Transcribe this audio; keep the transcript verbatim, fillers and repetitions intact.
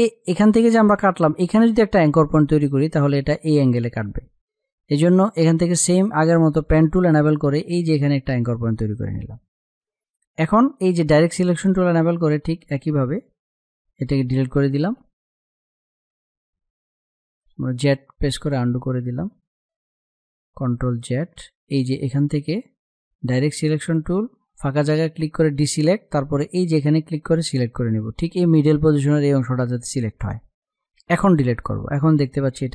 এখান থেকে যে আমরা কাটলাম এখানে যদি একটা অ্যাঙ্কর পয়েন্ট তৈরি করি তাহলে এটা এই অ্যাঙ্গেলে কাটবে। এজন্য এখান থেকে সেম আগের মতো পেন টুল এনেবল করে এই যে এখানে একটা অ্যাঙ্কর পয়েন্ট তৈরি করে নিলাম। এখন এই যে ডাইরেক্ট সিলেকশন টুল এনেবল করে ঠিক একইভাবে এটাকে ডিলিট করে দিলাম, আমরা জেড প্রেস করে আন্ডু করে দিলাম, কন্ট্রোল জেড। এই যে এখান থেকে ডাইরেক্ট সিলেকশন টুল ফাঁকা জায়গায় ক্লিক করে ডিসিলেক্ট, তারপরে এই যে এখানে ক্লিক করে সিলেক্ট করে নেব, ঠিক এই মিডল পজিশনের এই অংশটা যাতে সিলেক্ট হয়। এখন ডিলিট করব, এখন দেখতে পাচ্ছি